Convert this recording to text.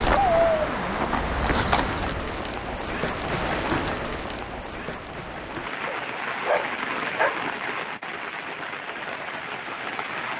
(no speech)